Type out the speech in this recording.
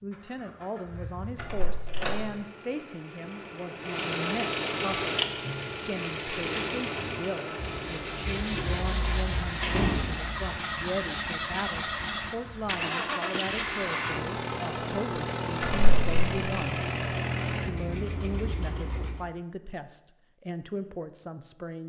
Lieutenant Alden was on his horse, and facing him was the immense Cuffy, standing perfectly still, with chin drawn in and face to the front, ready for battle. Fort Lyon, Colorado Territory, October 1871. To learn the English methods of fighting the pest, and to import some spraying